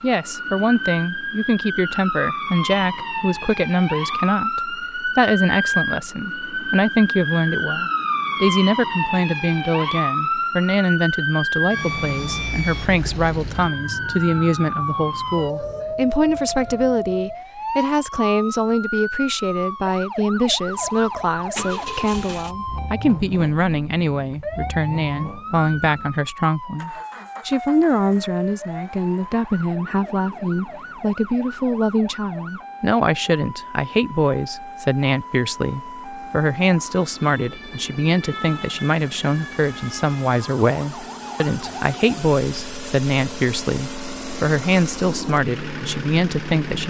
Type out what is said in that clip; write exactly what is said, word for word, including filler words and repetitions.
Yes, for one thing, you can keep your temper, and Jack, who is quick at numbers, cannot. That is an excellent lesson, and I think you have learned it well. Daisy never complained of being dull again, for Nan invented the most delightful plays, and her pranks rivaled Tommy's, to the amusement of the whole school. In point of respectability, it has claims only to be appreciated by the ambitious middle class of Camberwell. I can beat you in running, anyway, returned Nan, falling back on her strong point. She flung her arms round his neck and looked up at him, half laughing, like a beautiful, loving child. No, I shouldn't. I hate boys, said Nan fiercely, for her hands still smarted, and she began to think that she might have shown her courage in some wiser way. I shouldn't. I hate boys, said Nan fiercely, for her hands still smarted, and she began to think that she